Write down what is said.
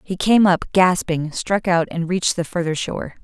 He came up, gasping, struck out, and reached the further shore.